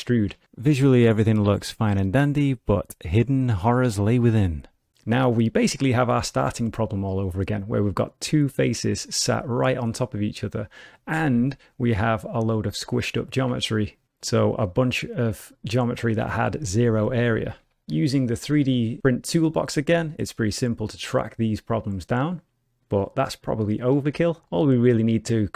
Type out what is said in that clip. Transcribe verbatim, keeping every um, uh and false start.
extrude. Visually everything looks fine and dandy, but hidden horrors lay within. Now we basically have our starting problem all over again, where we've got two faces sat right on top of each other, and we have a load of squished up geometry. So a bunch of geometry that had zero area. Using the three D print toolbox again, it's pretty simple to track these problems down, but that's probably overkill. All we really need to